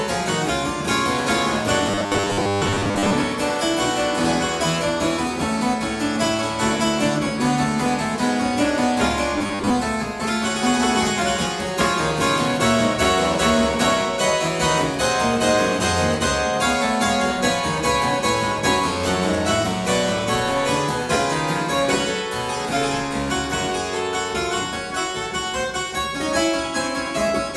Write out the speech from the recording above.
(no speech)